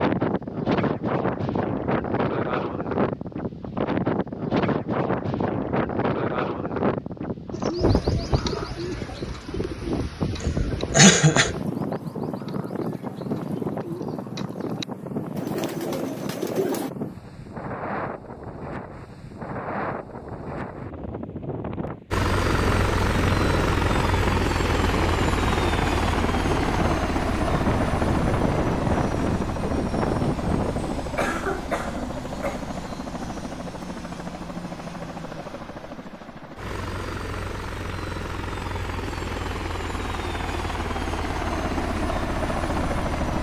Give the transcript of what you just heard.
(no speech)